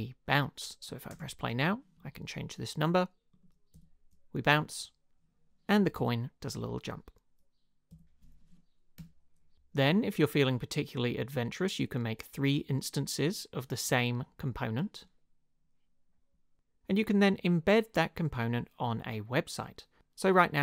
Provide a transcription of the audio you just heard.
bounce. So if I press play now, I can change this number. We bounce, and the coin does a little jump. Then, if you're feeling particularly adventurous, you can make 3 instances of the same component. And you can then embed that component on a website. So right now,